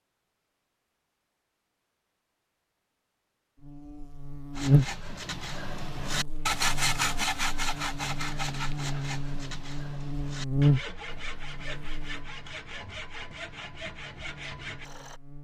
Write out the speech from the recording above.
(no speech)